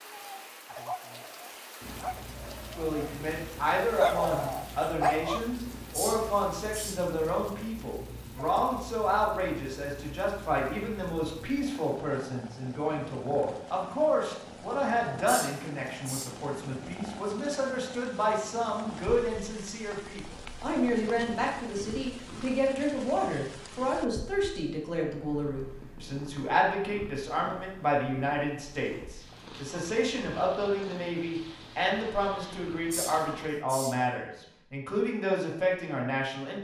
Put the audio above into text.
Will he commit either upon other nations or upon sections of their own people wrongs so outrageous as to justify even the most peaceful persons in going to war? Of course, what I had done in connection with the Portsmouth peace was misunderstood by some good and sincere people. I merely ran back to the city to get a drink of water, for I was thirsty, declared the Boolooroo. Persons who advocate disarmament by the United States, the cessation of upbuilding the Navy, and the promise to agree to arbitrate all matters, including those affecting our national interests.